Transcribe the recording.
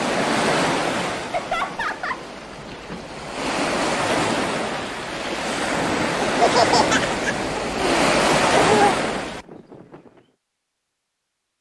(no speech)